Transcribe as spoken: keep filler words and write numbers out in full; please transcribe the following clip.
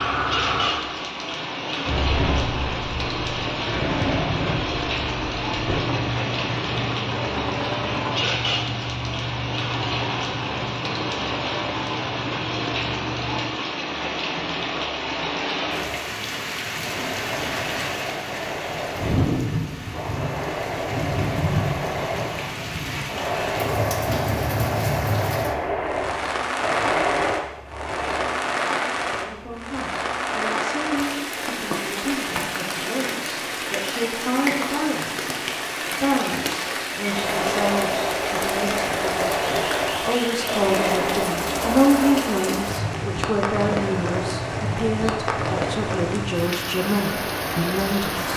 Always called victim. Among these names, which were very numerous, appeared Doctor Billy George Jimmer in London.